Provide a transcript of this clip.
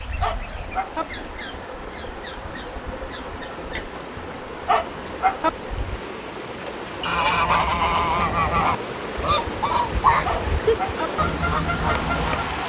(no speech)